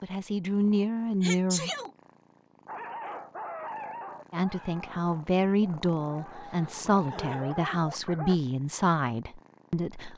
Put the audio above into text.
But as he drew nearer and nearer, I began to think how very dull and solitary the house would be inside. And